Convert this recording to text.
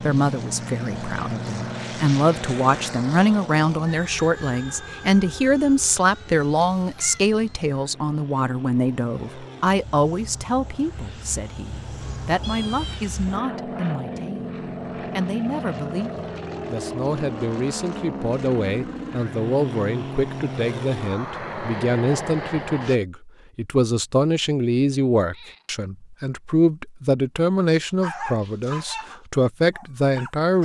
Their mother was very proud of them and loved to watch them running around on their short legs and to hear them slap their long, scaly tails on the water when they dove. "I always tell people," said he, "that my luck is not in my tail, and they never believe it." The snow had been recently pawed away, and the wolverine, quick to take the hint, began instantly to dig. It was astonishingly easy work, and proved the determination of Providence to affect the entire